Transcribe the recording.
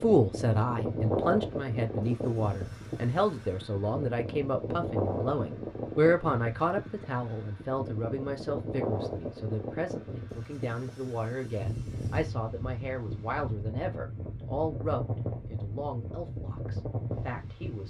"Fool," said I, and plunged my head beneath the water, and held it there so long that I came up puffing and blowing. Whereupon I caught up the towel and fell to rubbing myself vigorously, so that presently, looking down into the water again, I saw that my hair was wilder than ever, all rubbed into long elf locks. In fact, he was